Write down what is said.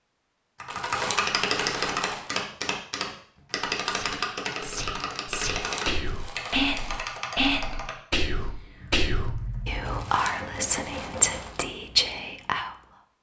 You are listening to DJ Outlaw.